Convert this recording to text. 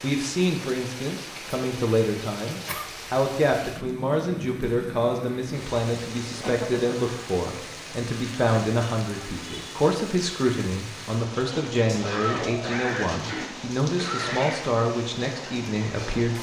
We've seen, for instance, coming to later times, how a gap between Mars and Jupiter caused a missing planet to be suspected and looked for, and to be found in 100 pieces. In the course of his scrutiny, on the 1st of January, 1801, he noticed a small star which next evening appeared